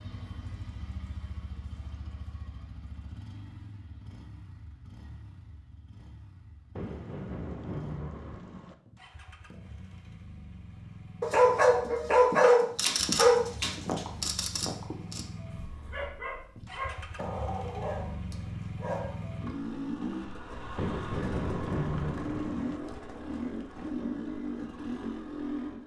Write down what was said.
(no speech)